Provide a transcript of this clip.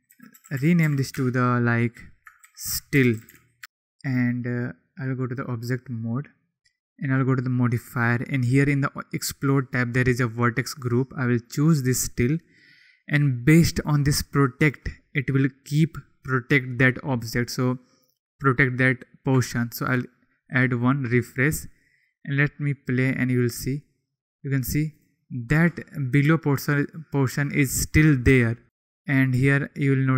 rename this to the like still, and I'll go to the object mode and I'll go to the modifier, and here in the explode tab there is a vertex group. I will choose this still, and based on this protect, it will keep protect that object, so protect that portion. So I'll add one, refresh, and let me play, and you can see that below portion is still there. And here you will